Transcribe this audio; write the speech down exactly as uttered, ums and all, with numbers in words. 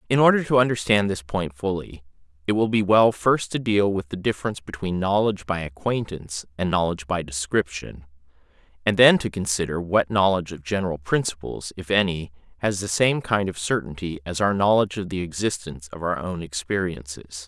In order to understand this point fully, it will be well first to deal with the difference between knowledge by acquaintance and knowledge by description, and then to consider what knowledge of general principles, if any, has the same kind of certainty as our knowledge of the existence of our own experiences.